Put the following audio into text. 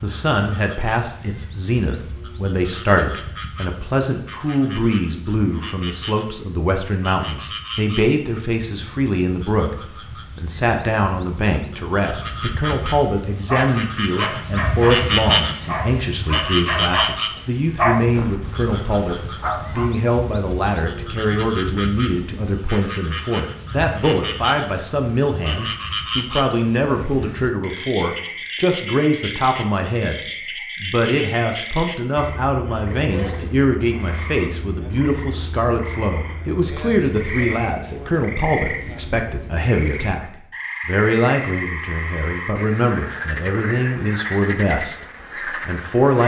The sun had passed its zenith when they started, and a pleasant cool breeze blew from the slopes of the western mountains. They bathed their faces freely in the brook, and sat down on the bank to rest. And Colonel Talbot examined the field and forest lawn anxiously through his glasses. The youth remained with Colonel Talbot, being held by the latter to carry orders when needed to other points in the fort. That bullet, fired by some mill hand, who probably never pulled a trigger before, just grazed the top of my head, but it has pumped enough out of my veins to irrigate my face with a beautiful scarlet flow. It was clear to the three lads that Colonel Talbot expected a heavy attack. Very likely, returned Harry, but remember that everything is for the best. And 4